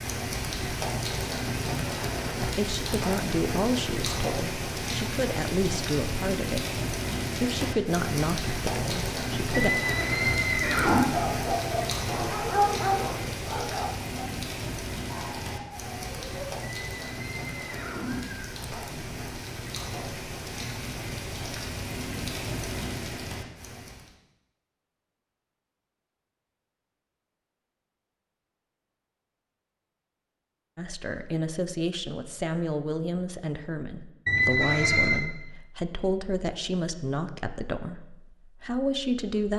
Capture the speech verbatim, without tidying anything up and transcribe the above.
If she could not do all she was told, she could at least do a part of it. If she could not knock at the door, she could have. Master, in association with Samuel Williams and Herman, the wise woman, had told her that she must knock at the door. How was she to do that?